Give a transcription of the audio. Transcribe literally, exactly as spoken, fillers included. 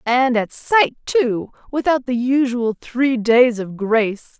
and at sight, too, without the usual three days of grace.